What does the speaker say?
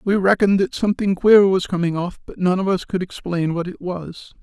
We reckoned that something queer was coming off, but none of us could explain what it was.